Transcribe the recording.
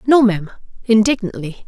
No, ma'am, indignantly.